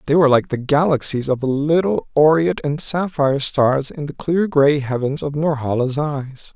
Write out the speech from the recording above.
They were like the galaxies of little aureate and sapphire stars in the clear gray heavens of Norhala's eyes.